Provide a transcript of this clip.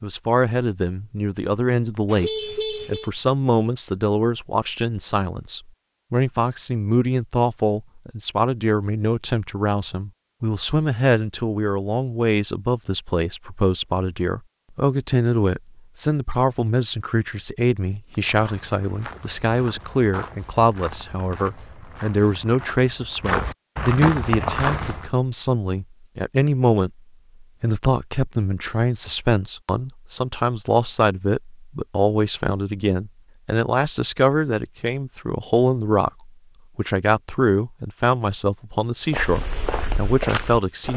It was far ahead of them near the other end of the lake, and for some moments the Delawares watched it in silence. Running Fox seemed moody and thoughtful, and Spotted Deer made no attempt to rouse him. "We will swim ahead until we are a long ways above this place," proposed Spotted Deer. "Ogetenitowit, send the powerful medicine creatures to aid me," he shouted excitedly. The sky was clear and cloudless, however, and there was no trace of smoke. They knew that the attack would come suddenly, at any moment, and the thought kept them in trying suspense. One sometimes lost sight of it, but always found it again, and at last discovered that it came through a hole in the rock, which I got through, and found myself upon the seashore, at which I felt exceedingly